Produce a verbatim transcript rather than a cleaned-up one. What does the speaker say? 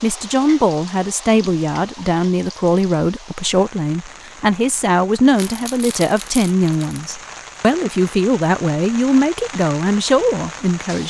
Mister John Ball had a stable yard down near the Crawley Road up a short lane, and his sow was known to have a litter of ten young ones. "Well, if you feel that way, you'll make it go, I'm sure," encouraged